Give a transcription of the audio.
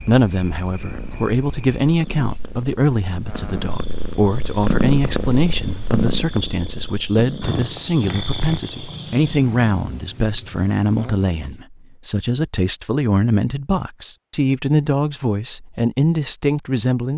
None of them, however, were able to give any account of the early habits of the dog, or to offer any explanation of the circumstances which led to this singular propensity. Anything round is best for an animal to lay in, such as a tastefully ornamented box. Perceived in the dog's voice an indistinct resemblance